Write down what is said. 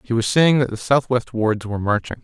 He was saying that the Southwest wards were marching.